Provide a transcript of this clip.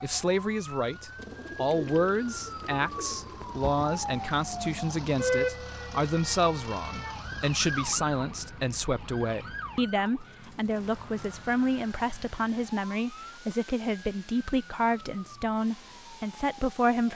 If slavery is right, all words, acts, laws, and constitutions against it are themselves wrong and should be silenced and swept away. Them, and their look was as firmly impressed upon his memory as if it had been deeply carved in stone and set before him